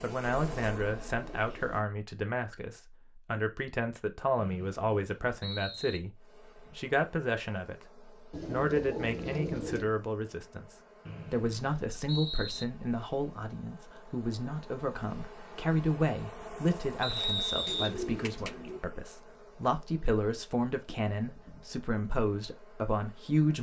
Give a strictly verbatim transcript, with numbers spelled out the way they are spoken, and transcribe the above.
But when Alexandra sent out her army to Damascus, under pretense that Ptolemy was always oppressing that city, she got possession of it, nor did it make any considerable resistance. There was not a single person in the whole audience who was not overcome, carried away, lifted out of himself by the speaker's word. Purpose. Lofty pillars formed of cannon, superimposed upon huge